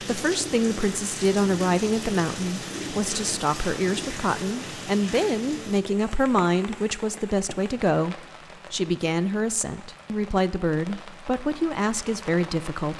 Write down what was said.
The first thing the princess did on arriving at the mountain was to stop her ears with cotton, and then, making up her mind which was the best way to go, she began her ascent. Replied the bird, "But what you ask is very difficult.